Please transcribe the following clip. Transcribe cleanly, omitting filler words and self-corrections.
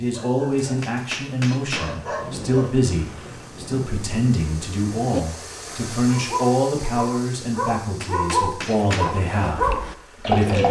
is always in action and motion, still busy, still pretending to do all, to furnish all the powers and faculties with all that they have. But if